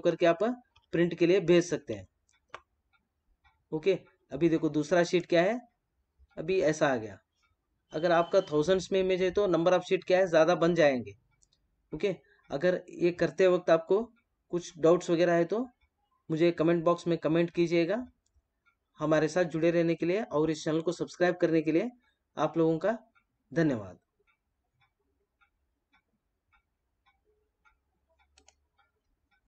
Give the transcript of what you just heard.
करके आप प्रिंट के लिए भेज सकते हैं। ओके, अभी देखो दूसरा शीट क्या है, अभी ऐसा आ गया। अगर आपका 1000s में इमेज है तो नंबर ऑफ शीट क्या है, ज़्यादा बन जाएंगे। ओके, अगर ये करते वक्त आपको कुछ डाउट्स वगैरह है तो मुझे कमेंट बॉक्स में कमेंट कीजिएगा। हमारे साथ जुड़े रहने के लिए और इस चैनल को सब्सक्राइब करने के लिए आप लोगों का धन्यवाद।